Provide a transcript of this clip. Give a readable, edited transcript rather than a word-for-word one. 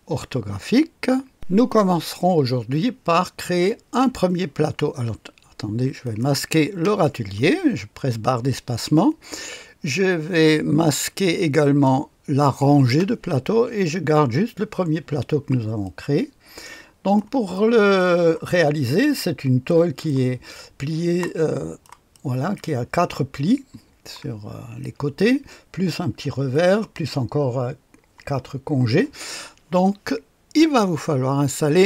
orthographique. Nous commencerons aujourd'hui par créer un premier plateau. Alors, attendez, je vais masquer le râtelier, je presse barre d'espacement. Je vais masquer également la rangée de plateaux et je garde juste le premier plateau que nous avons créé. Donc pour le réaliser, c'est une tôle qui est pliée, voilà, qui a 4 plis sur les côtés, plus un petit revers, plus encore 4 congés. Donc il va vous falloir installer